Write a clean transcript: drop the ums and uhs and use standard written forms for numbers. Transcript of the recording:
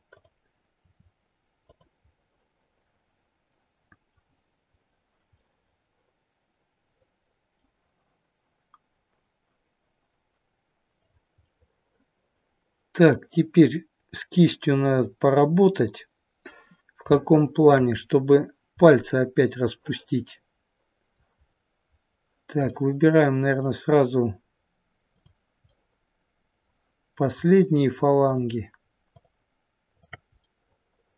Так, теперь с кистью надо поработать. В каком плане? Чтобы пальцы опять распустить. Так, выбираем, наверное, сразу последние фаланги.